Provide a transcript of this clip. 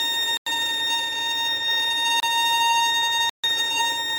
(no speech)